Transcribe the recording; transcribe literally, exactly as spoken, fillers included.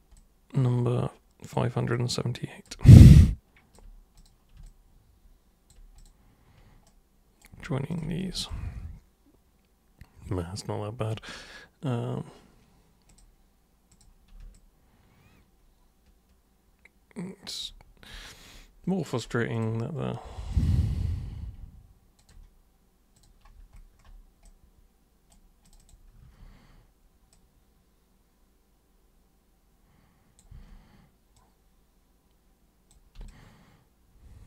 number five hundred seventy-eight. Joining these. Nah, it's not that bad. Um, it's more frustrating that the